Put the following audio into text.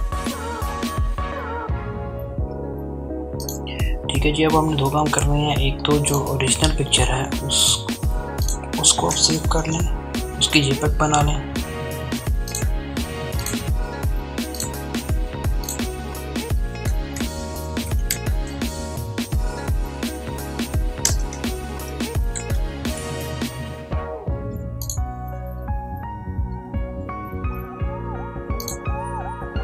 ठीक है जी, अब हमने 2 काम करने हैं। एक तो जो ओरिजिनल पिक्चर है उसको आप सेव कर लें, उसकी JPEG बना लें।